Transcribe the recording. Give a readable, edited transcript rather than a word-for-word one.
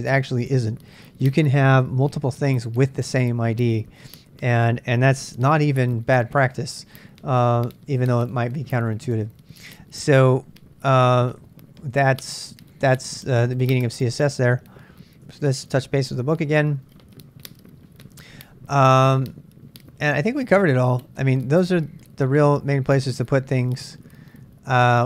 It actually isn't. You can have multiple things with the same ID, and that's not even bad practice, even though it might be counterintuitive. So that's the beginning of CSS there. So let's touch base with the book again. And I think we covered it all. I mean, those are the real main places to put things.